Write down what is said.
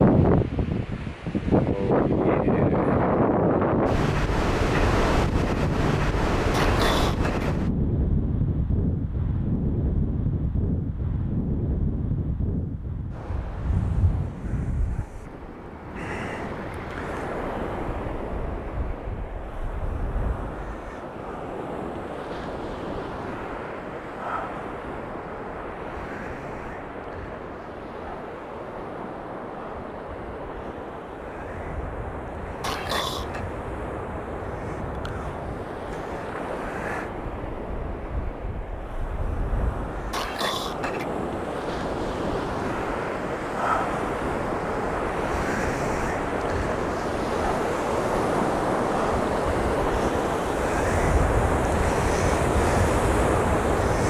(no speech)